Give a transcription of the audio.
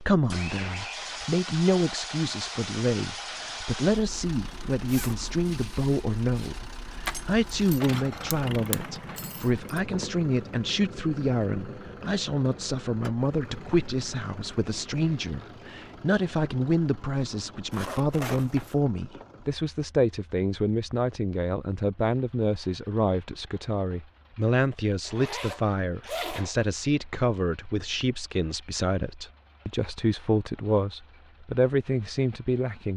Come on, Barry. Make no excuses for delay, but let us see whether you can string the bow or no. I too will make trial of it, for if I can string it and shoot through the iron, I shall not suffer my mother to quit this house with a stranger, not if I can win the prizes which my father won before me." This was the state of things when Miss Nightingale and her band of nurses arrived at Scutari. Melanthius lit the fire and set a seat covered with sheepskins beside it. Just whose fault it was, but everything seemed to be lacking.